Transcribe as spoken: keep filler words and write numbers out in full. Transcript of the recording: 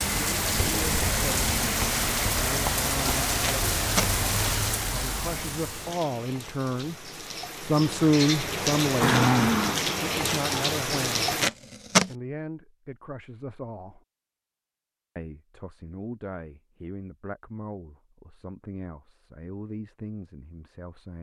Crushes us all in turn. Some soon, some later. This is not matter when. In the end, it crushes us all. Hey, tossing all day, hearing the black mole or something else say all these things and himself saying,